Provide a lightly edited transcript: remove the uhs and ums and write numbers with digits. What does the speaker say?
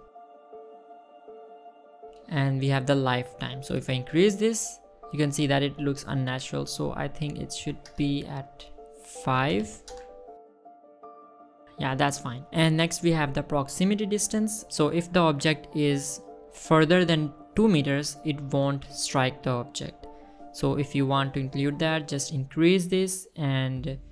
And we have the lifetime. So if I increase this, you can see that it looks unnatural. So I think it should be at 5. Yeah, that's fine. And next we have the proximity distance. So if the object is further than 2 meters, it won't strike the object. So if you want to include that, just increase this and